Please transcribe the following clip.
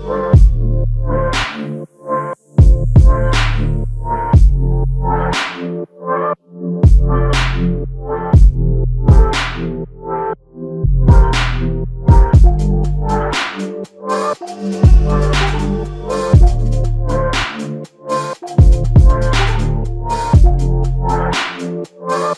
(no speech)